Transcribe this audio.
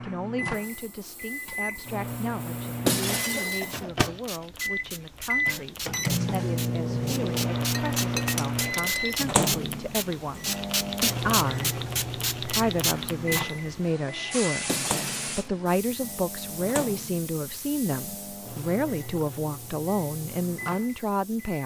can only bring to distinct abstract knowledge of the reason and nature of the world, which in the concrete, that is, as feeling, expresses itself comprehensively to everyone. Our private observation has made us sure, but the writers of books rarely seem to have seen them, rarely to have walked alone in an untrodden path.